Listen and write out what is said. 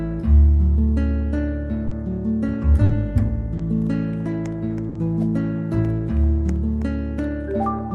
(no speech)